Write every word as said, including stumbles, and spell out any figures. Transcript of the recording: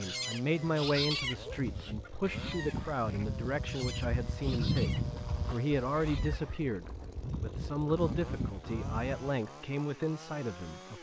I made my way into the street and pushed through the crowd in the direction which I had seen him take, for he had already disappeared. With some little difficulty I at length came within sight of him, a